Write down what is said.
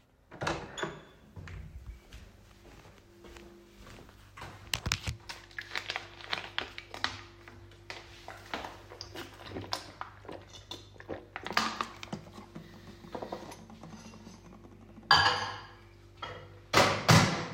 (no speech)